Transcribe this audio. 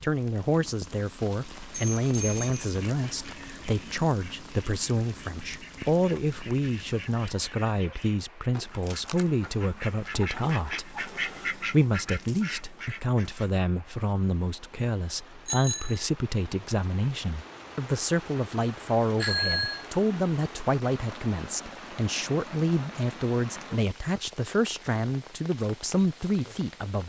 Turning their horses, therefore, and laying their lances in rest, they charged the pursuing French. Or if we should not ascribe these principles wholly to a corrupted heart, we must at least account for them from the most careless and precipitate examination. The circle of light far overhead told them that twilight had commenced, and shortly afterwards they attached the first strand to the rope some 3 feet above